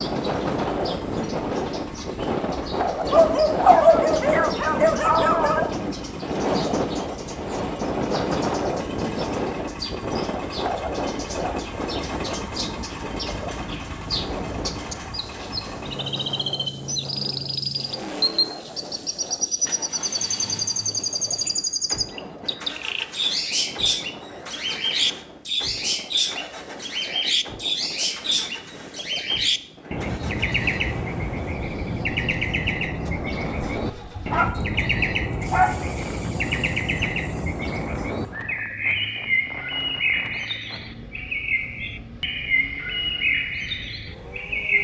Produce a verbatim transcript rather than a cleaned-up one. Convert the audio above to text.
(no speech)